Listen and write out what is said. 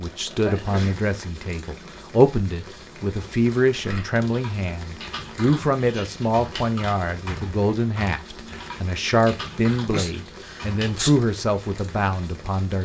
which stood upon the dressing-table, opened it with a feverish and trembling hand, drew from it a small poignard with a golden haft and a sharp, thin blade, and then threw herself with a bound upon D'Artagnan.